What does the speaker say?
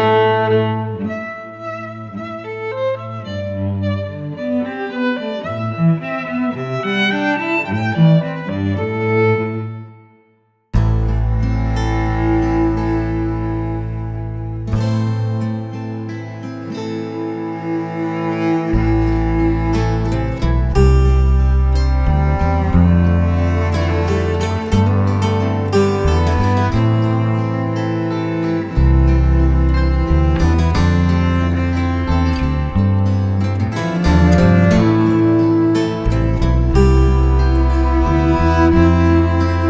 (no speech)